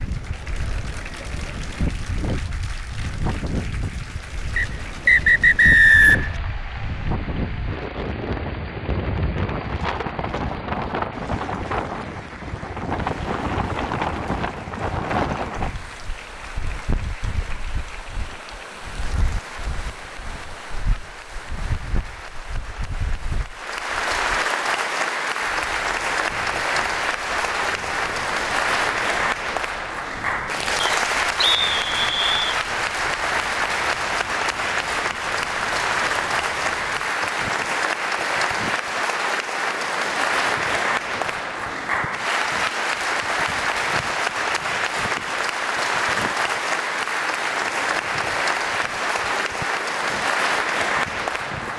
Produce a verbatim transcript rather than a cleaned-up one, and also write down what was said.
(no speech)